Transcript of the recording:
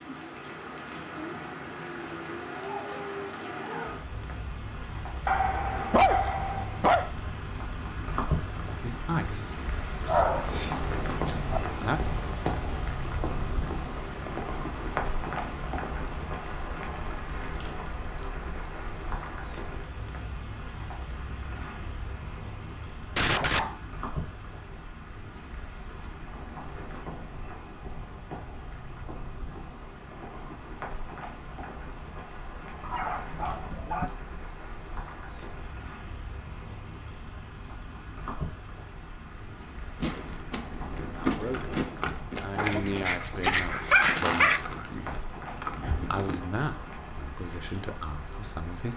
Nice. Huh? I was now in a position to ask for some of his